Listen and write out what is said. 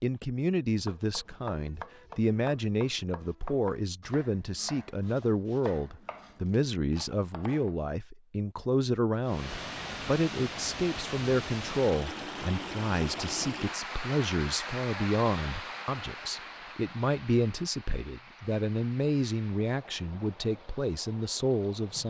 In communities of this kind, the imagination of the poor is driven to seek another world. The miseries of real life enclose it around, but it escapes from their control and flies to seek its pleasures far beyond objects. It might be anticipated that an amazing reaction would take place in the souls of some